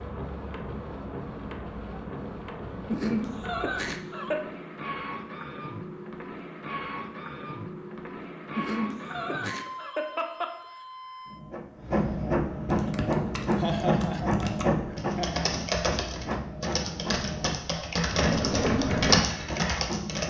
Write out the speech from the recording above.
(no speech)